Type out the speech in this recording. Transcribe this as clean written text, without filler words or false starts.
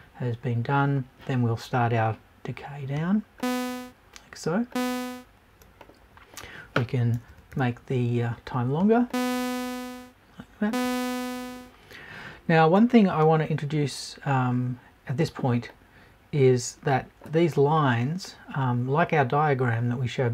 has been done, then we'll start our decay down, like so. We can make the time longer, like that. Now, one thing I want to introduce at this point is that these lines, like our diagram that we showed